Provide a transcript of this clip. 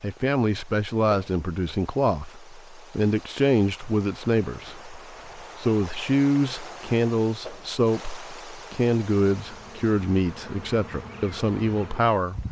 a family specialized in producing cloth, and exchanged with its neighbors. So with shoes, candles, soap, canned goods, cured meats, etc., of some evil power